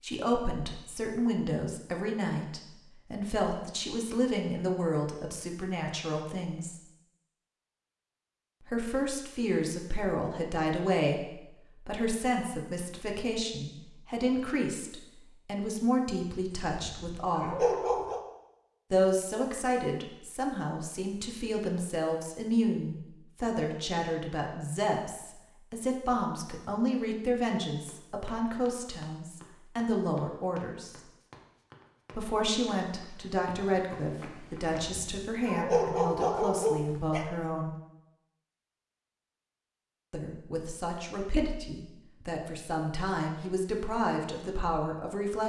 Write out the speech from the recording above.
She opened certain windows every night and felt that she was living in the world of supernatural things. Her first fears of peril had died away, but her sense of mystification had increased and was more deeply touched with awe. Those so excited somehow seemed to feel themselves immune. Feather chattered about Zeus, as if bombs could only wreak their vengeance upon coast towns and the lower orders. Before she went to Dr. Redcliffe, the Duchess took her hand and held it closely in both her own. With such rapidity that for some time he was deprived of the power of reflection.